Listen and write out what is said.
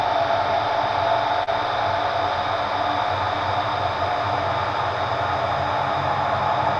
(no speech)